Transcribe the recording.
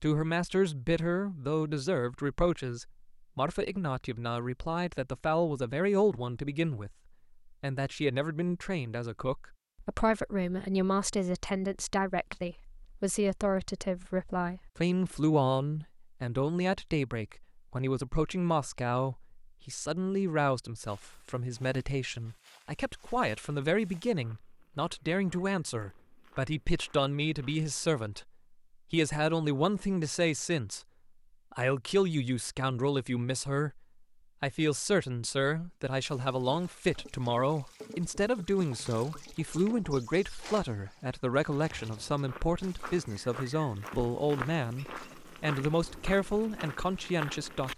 To her master's bitter, though deserved, reproaches, Marfa Ignatyevna replied that the fowl was a very old one to begin with, and that she had never been trained as a cook. "A private room and your master's attendants directly," was the authoritative reply. Train flew on, and only at daybreak, when he was approaching Moscow, he suddenly roused himself from his meditation. I kept quiet from the very beginning, not daring to answer, but he pitched on me to be his servant. He has had only one thing to say since. "I'll kill you, you scoundrel, if you miss her. I feel certain, sir, that I shall have a long fit tomorrow." Instead of doing so, he flew into a great flutter at the recollection of some important business of his own, old man, and the most careful and conscientious doctor